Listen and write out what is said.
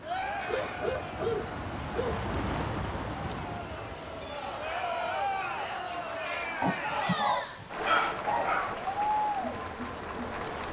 (no speech)